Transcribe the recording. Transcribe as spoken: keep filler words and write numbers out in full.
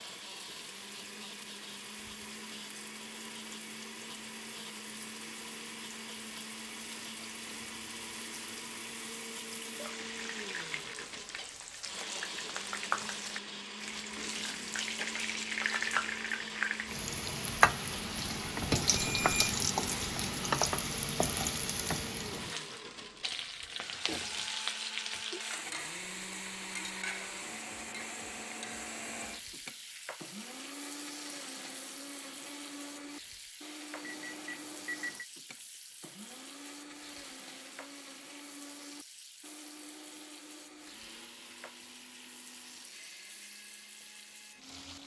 (no speech)